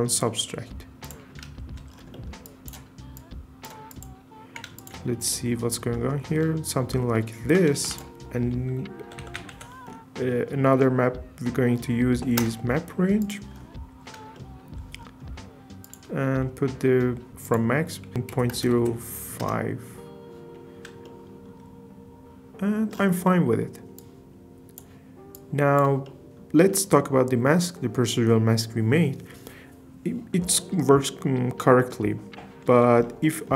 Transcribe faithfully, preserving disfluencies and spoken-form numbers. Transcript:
subtract. Let's see what's going on here. Something like this. And uh, another map we're going to use is map range. And put the from max in zero point zero five. And I'm fine with it. Now let's talk about the mask, the procedural mask we made. It, it works correctly, but if